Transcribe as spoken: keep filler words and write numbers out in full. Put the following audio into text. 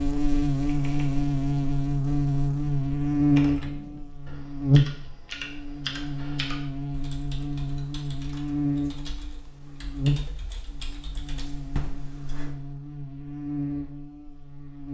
(no speech)